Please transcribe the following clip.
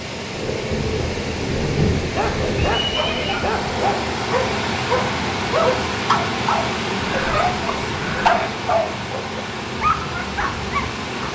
(no speech)